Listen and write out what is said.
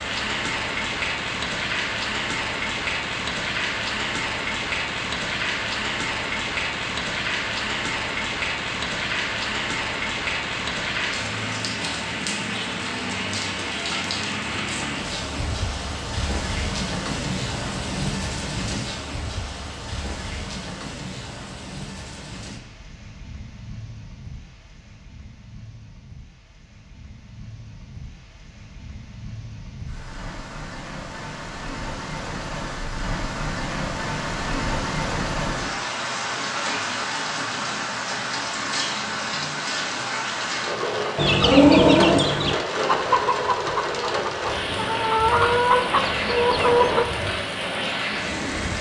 (no speech)